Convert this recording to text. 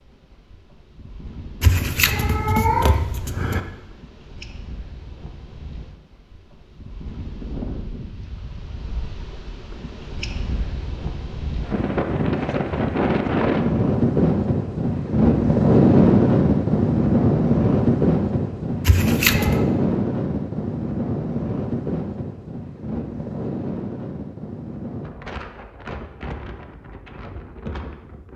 (no speech)